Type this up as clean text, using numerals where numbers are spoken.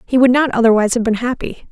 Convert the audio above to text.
he would not otherwise have been happy.